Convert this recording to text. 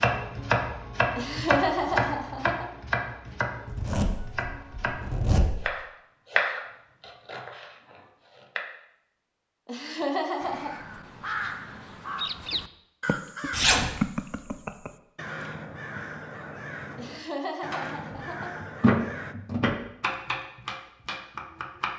(no speech)